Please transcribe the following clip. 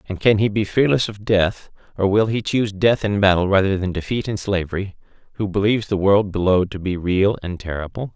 And can he be fearless of death, or will he choose death in battle rather than defeat in slavery, who believes the world below to be real and terrible?